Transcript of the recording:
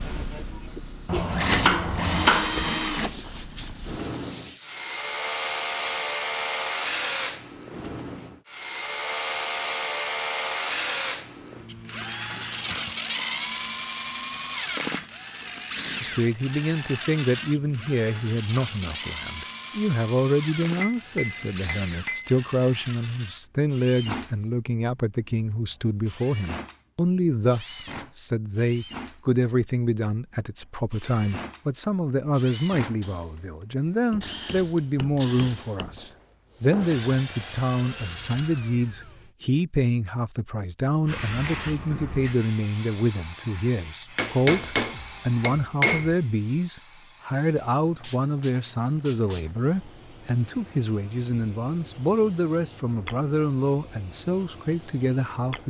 He began to think that even here he had not enough land. "You have already been answered," said the hermit, still crouching on his thin legs and looking up at the king who stood before him. "Only thus," said they, "could everything be done at its proper time. But some of the others might leave our village, and then there would be more room for us." Then they went to town and signed the deeds, he paying half the price down and undertaking to pay the remainder within 2 years. Colt and 1/2 of their bees, hired out one of their sons as a laborer, and took his wages in advance, borrowed the rest from a brother-in-law, and so scraped together half the